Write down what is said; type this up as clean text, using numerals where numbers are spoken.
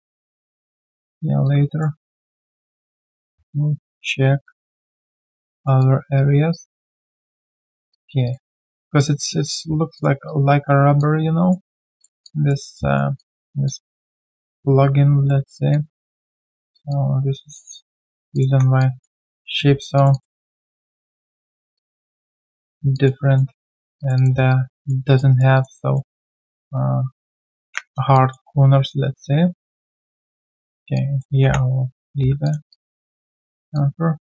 later we'll check other areas here, because it looks like a rubber, you know, this plugin, let's say. So this is reason why shapes are different and doesn't have so hard corners, let's say. Okay, here I will leave it.